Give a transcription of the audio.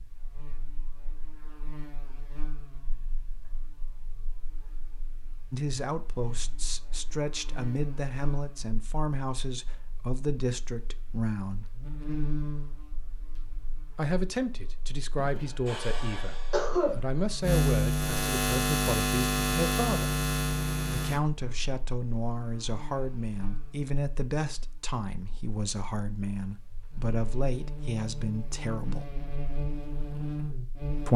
His outposts stretched amid the hamlets and farmhouses of the district round. I have attempted to describe his daughter Eva, and I must say a word as to the personal qualities of her father. The Count of Chateau Noir is a hard man. Even at the best time he was a hard man, but of late he has been terrible.